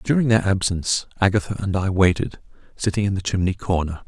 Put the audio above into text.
During their absence, Agatha and I waited, sitting in the chimney corner.